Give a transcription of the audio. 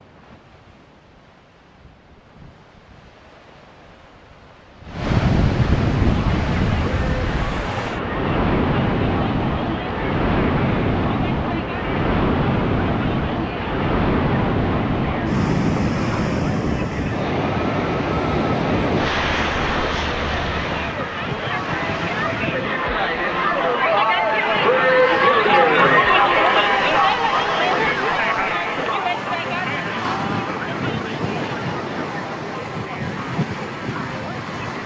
(no speech)